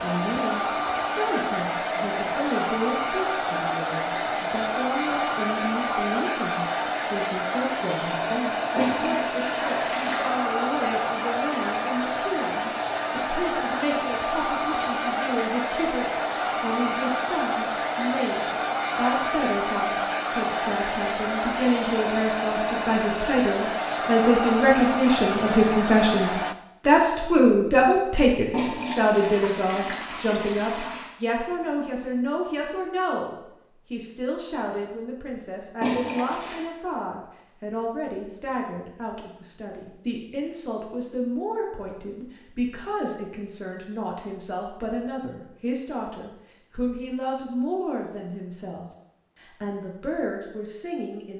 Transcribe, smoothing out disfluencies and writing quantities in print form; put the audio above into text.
Certo, repertorio perfetto. Partiamo immediatamente. Siete senzienti? Io veramente, ma scusa, penso di avere poco piscici giuro, tipo un'infezione. Nee, Bacterica should start Captain, beginning to address Roscoe by his title, as if in recognition of his confession. "That's twue, devil take it!" shouted Denísov, jumping up. "Yes or no, yes or no, yes or no!" he still shouted when the princess, as if lost in a fog, had already staggered out of the study. The insult was the more pointed because it concerned not himself but another, his daughter, whom he loved more than himself, and the birds were singing in